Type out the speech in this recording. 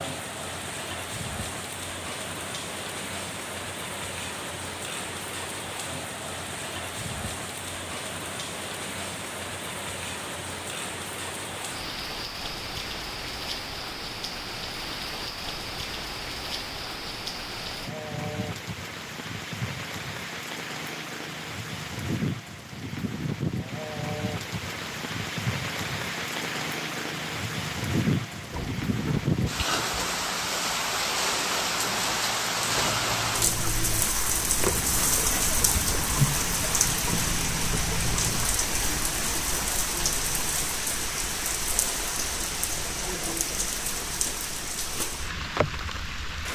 (no speech)